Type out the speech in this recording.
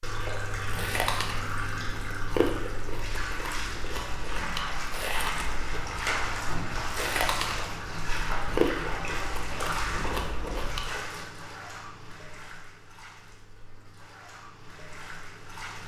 (no speech)